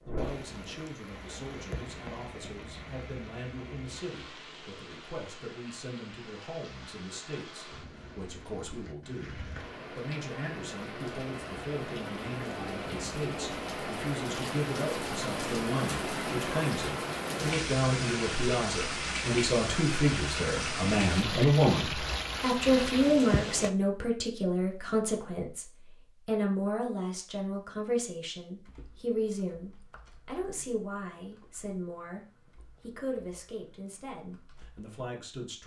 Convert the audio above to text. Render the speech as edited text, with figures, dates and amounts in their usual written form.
The wives and children of the soldiers and officers have been landed in the city with the request that we send them to their homes in the States, which of course we will do. But Major Anderson, who holds the fort in the name of the United States, refuses to give it up to South Carolina, which claims it. He looked down into the piazza, and he saw two figures there, a man and a woman. After a few remarks of no particular consequence, and a more or less general conversation, he resumed. "I don't see why," said Moore. "He could have escaped instead." And the flag stood straight.